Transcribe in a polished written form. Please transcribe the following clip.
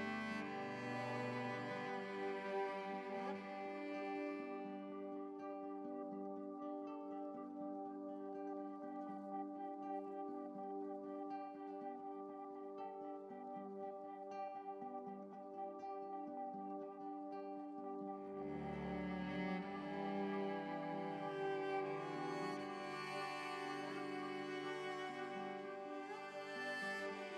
(no speech)